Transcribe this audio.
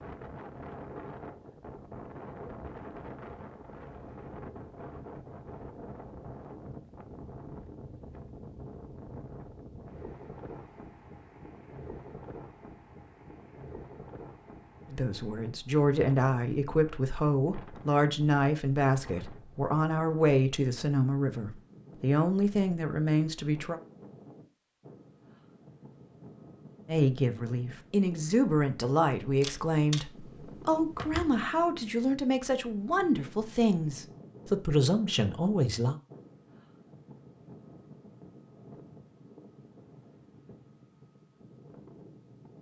Those words, Georgia and I, equipped with hoe, large knife, and basket, were on our way to the Sonoma River. The only thing that remains to be tried may give relief. In exuberant delight, we exclaimed, "Oh, Grandma, how did you learn to make such wonderful things?" The presumption always lies.